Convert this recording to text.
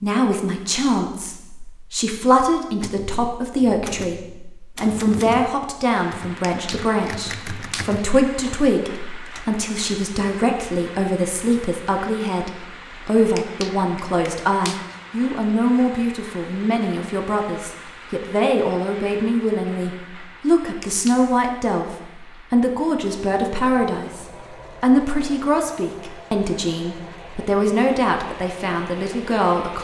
Now is my chance. She fluttered into the top of the oak tree, and from there hopped down from branch to branch, from twig to twig, until she was directly over the sleeper's ugly head, over the one closed eye. You are no more beautiful than many of your brothers, yet they all obeyed me willingly. Look at the snow-white dove, and the gorgeous bird of paradise, and the pretty grosbeak. Enter Jean, but there was no doubt that they found the little girl